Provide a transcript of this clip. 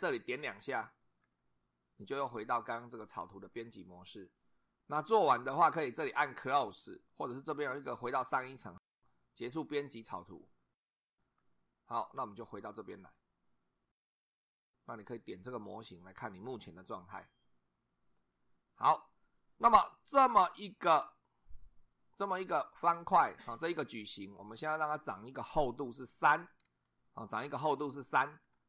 这里点2下，你就又回到刚刚这个草图的编辑模式。那做完的话，可以这里按 Close， 或者是这边有一个回到上一层，结束编辑草图。好，那我们就回到这边来。那你可以点这个模型来看你目前的状态。好，那么这么一个方块这一个矩形，我们现在让它长一个厚度是3，长一个厚度是3。